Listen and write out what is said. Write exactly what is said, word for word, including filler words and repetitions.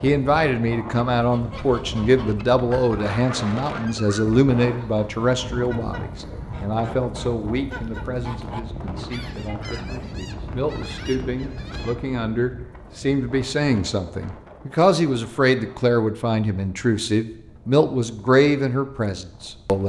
He invited me to come out on the porch and give the double O to handsome mountains as illuminated by terrestrial bodies. And I felt so weak in the presence of his conceit that I couldn't refuse. Milt was stooping, looking under, seemed to be saying something. Because he was afraid that Claire would find him intrusive, Milt was grave in her presence.